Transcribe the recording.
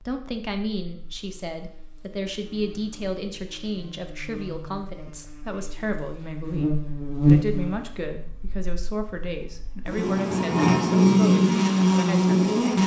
"Don't think I mean," she said, "that there should be a detailed interchange of trivial confidence." That was terrible, you may believe. But it did me much good, because I was sore for days, and every word I said came so slowly that I turned pale.